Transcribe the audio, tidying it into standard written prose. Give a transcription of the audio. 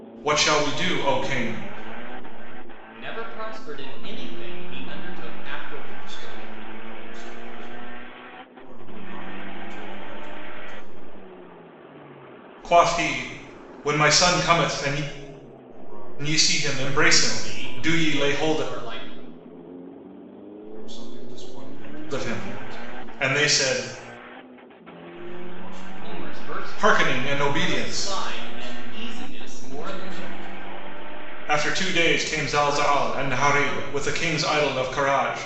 What shall we do, O king? Never prospered in anything he undertook after the destruction. Quoth he, when my son cometh, and ye see him, embrace him, do ye lay hold of him. And they said, hearkening and obedience. After 2 days came Zalzal and Naharib with the king's idol of Karaj.